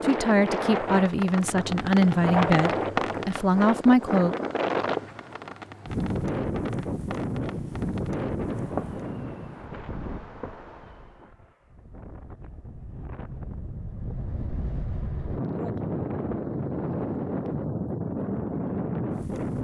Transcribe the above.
Too tired to keep out of even such an uninviting bed, I flung off my cloak,